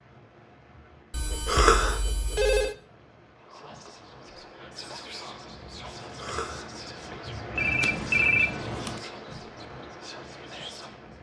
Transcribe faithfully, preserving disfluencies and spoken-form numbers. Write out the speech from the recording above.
(no speech)